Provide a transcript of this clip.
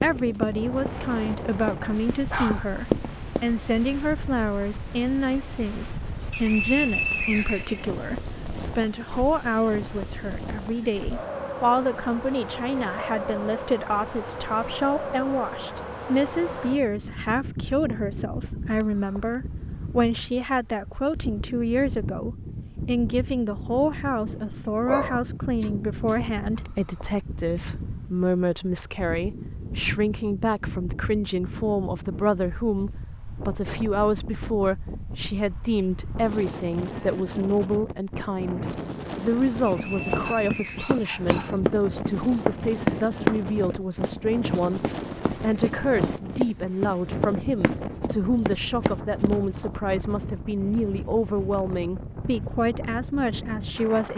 Everybody was kind about coming to see her, and sending her flowers and nice things, and Janet, in particular, spent whole hours with her every day. While the company china had been lifted off its top shelf and washed, Mrs. Beers half killed herself, I remember, when she had that quilting 2 years ago, in giving the whole house a thorough house cleaning beforehand. A detective, murmured Miss Carey, shrinking back from the cringing form of the brother whom, but a few hours before, she had deemed everything that was noble and kind. The result was a cry of astonishment from those to whom the face thus revealed was a strange one, and a curse deep and loud from him to whom the shock of that moment's surprise must have been nearly overwhelming. Be quite as much as she was